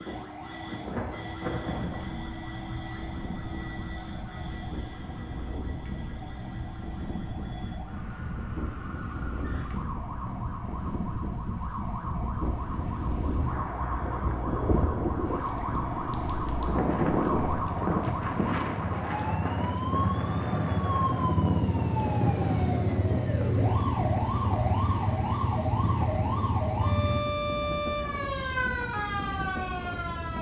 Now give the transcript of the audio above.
(no speech)